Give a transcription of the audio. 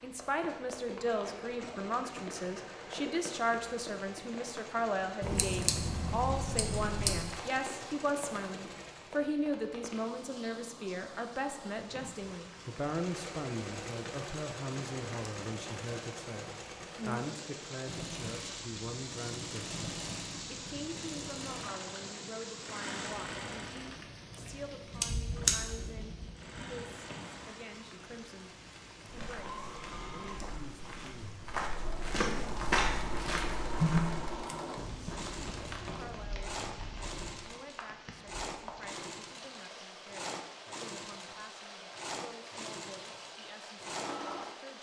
In spite of Mr. Dill's grieved remonstrances, she discharged the servants whom Mr. Carlyle had engaged, all save one man. Yes, he was smiling, for he knew that these moments of nervous fear are best met jestingly. The Baroness Spaniel held up her hands in horror when she heard the tale, and declared the church to be one grand Christmas. It came to me from the harbor when we rode the flying walk, and he sealed upon me when I was in his, again she crimsoned, embrace.